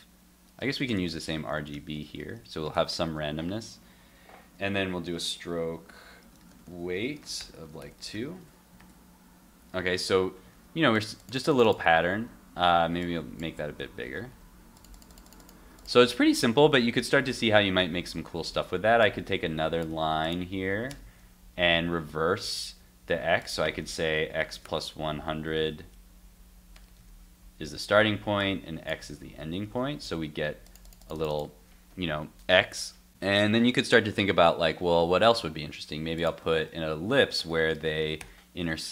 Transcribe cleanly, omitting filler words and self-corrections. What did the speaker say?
I guess we can use the same RGB here, so we'll have some randomness. And then we'll do a stroke weight of like 2. Okay, so, you know, we're just a little pattern. Maybe we'll make that a bit bigger. So it's pretty simple, but you could start to see how you might make some cool stuff with that. I could take another line here and reverse the x. So I could say x plus 100 is the starting point and x is the ending point. So we get a little, you know, x. And then you could start to think about like, well, what else would be interesting? Maybe I'll put an ellipse where they intersect.